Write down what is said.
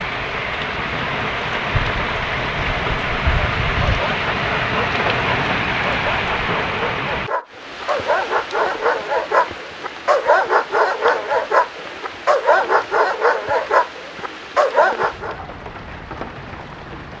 (no speech)